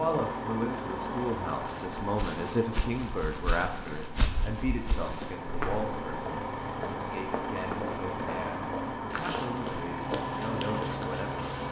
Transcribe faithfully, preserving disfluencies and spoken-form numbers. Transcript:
Koala flew into the schoolhouse at this moment as if a kingbird were after it, and beat itself against the wall for a bit, then escaped again into the open air. But Papa Looney paid no notice whatever.